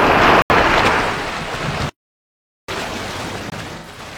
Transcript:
(no speech)